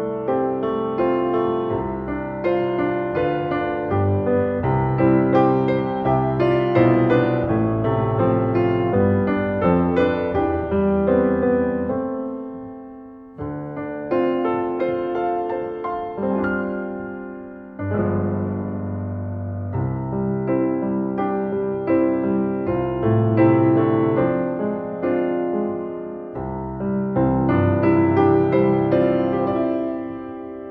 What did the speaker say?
(no speech)